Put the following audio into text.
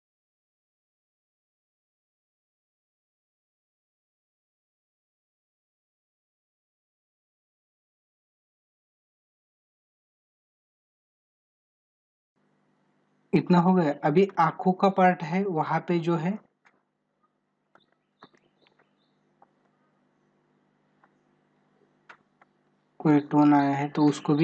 इतना हो गया। अभी आंखों का पार्ट है, वहां पे जो है कोई टोन आया है तो उसको भी